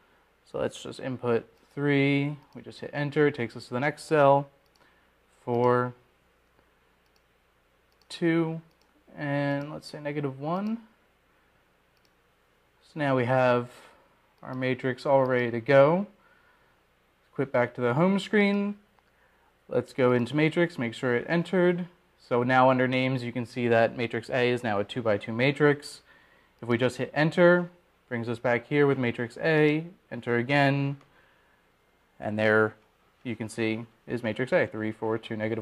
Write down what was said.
So let's just input 3. We just hit enter. It takes us to the next cell. 4, 2, and let's say -1. So now we have our matrix all ready to go. Quit back to the home screen. Let's go into matrix, make sure it entered. So now under names you can see that matrix A is now a 2x2 matrix. If we just hit enter, brings us back here with matrix A, enter again, and there you can see is matrix A, 3, 4, 2, -1.